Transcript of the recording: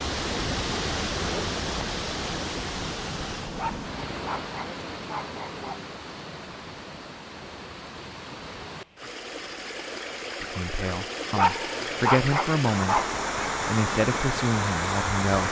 Tail. Forget him for a moment, and instead of pursuing him, let him go.